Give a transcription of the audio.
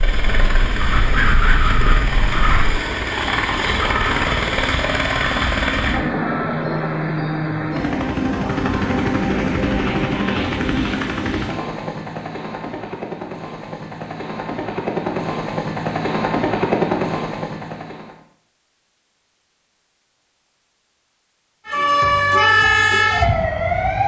(no speech)